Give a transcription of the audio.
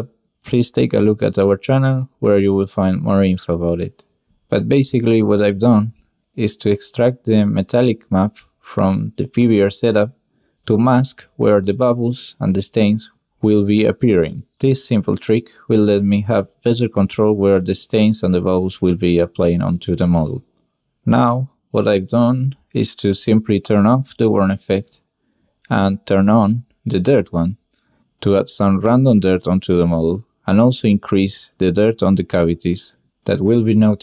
please take a look at our channel where you will find more info about it. But basically what I've done is to extract the metallic map from the PBR setup to mask where the bubbles and the stains will be appearing. This simple trick will let me have better control where the stains and the bubbles will be applying onto the model. Now what I've done is to simply turn off the worn effect and turn on the dirt one to add some random dirt onto the model, and also increase the dirt on the cavities that will be noticed